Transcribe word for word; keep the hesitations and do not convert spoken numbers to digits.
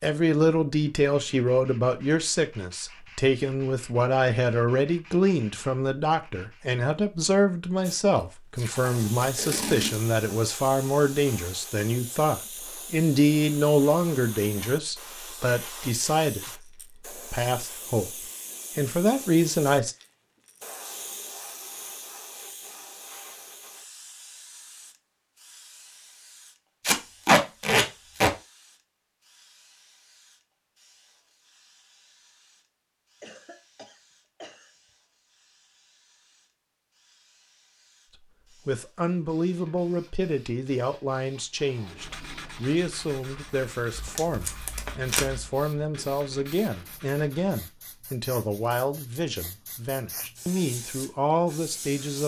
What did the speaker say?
every little detail she wrote about your sickness, taken with what I had already gleaned from the doctor and had observed myself, confirmed my suspicion that it was far more dangerous than you thought. Indeed, no longer dangerous, but decided, past hope. And for that reason I... With unbelievable rapidity, the outlines changed, reassumed their first form, and transformed themselves again and again, until the wild vision vanished. Me through all the stages of